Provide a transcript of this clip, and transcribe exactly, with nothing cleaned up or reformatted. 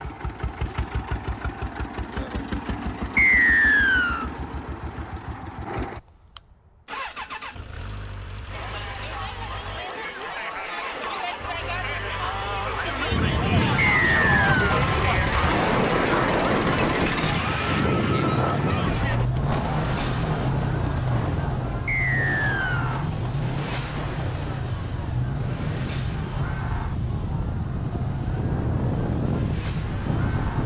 (no speech)